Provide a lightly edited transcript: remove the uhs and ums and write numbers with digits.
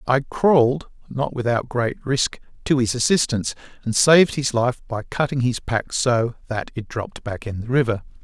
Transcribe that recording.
I crawled, not without great risk, to his assistance and saved his life by cutting his pack so that it dropped back in the river.